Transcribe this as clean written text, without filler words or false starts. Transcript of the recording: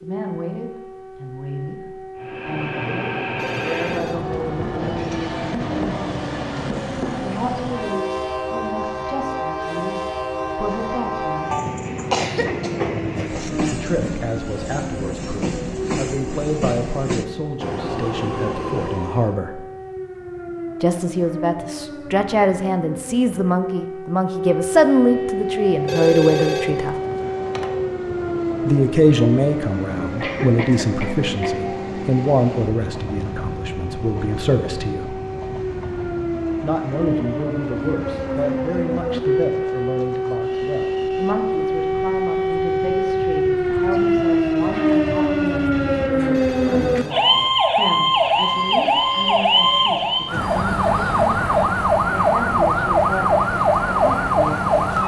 The man waited and waited and there was a hole in the ground. The hospital was just like this for the trick, as was afterwards proved, had been played by a party of soldiers stationed at the fort in the harbor. Just as he was about to stretch out his hand and seize the monkey gave a sudden leap to the tree and hurried away to the treetop. The occasion may come round when a decent proficiency in one or the rest of these accomplishments will be of service to you. Not one of you will be the worse, but very much the better for learning to box well. The monkeys were to climb up into the biggest tree, held themselves one on top of the other.